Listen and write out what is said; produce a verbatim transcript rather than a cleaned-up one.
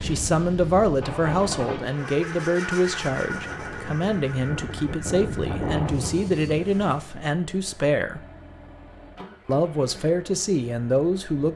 She summoned a varlet of her household and gave the bird to his charge, commanding him to keep it safely, and to see that it ate enough, and to spare. Love was fair to see, and those who looked